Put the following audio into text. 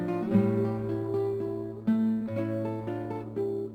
(no speech)